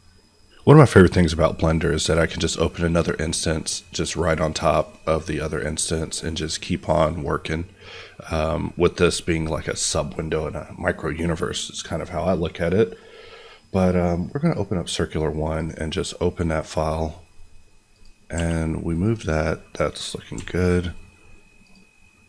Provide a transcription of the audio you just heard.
One of my favorite things about Blender is that I can just open another instance just right on top of the other instance and just keep on working. With this being like a sub window in a micro universe is kind of how I look at it. But we're going to open up Circular One and just open that file. And we moved that. That's looking good.